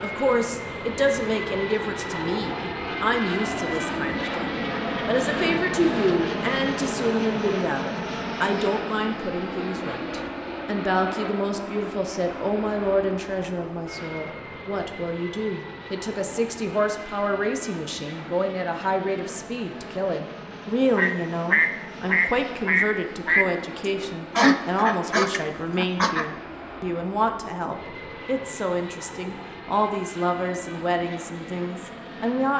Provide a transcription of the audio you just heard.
Of course, it doesn't make any difference to me. I'm used to this kind of thing. But as a favor to you and to Sunam and Bingal, I don't mind putting things right." And Balki the most beautiful said, "O my lord and treasure of my soul, what will you do?" It took a 60 horsepower racing machine going at a high rate of speed to kill him. Really, I'm quite converted to coeducation and almost wish I'd remained here and want to help. It's so interesting, all these lovers and weddings and things, and we ought